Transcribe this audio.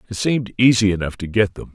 It seemed easy enough to get them.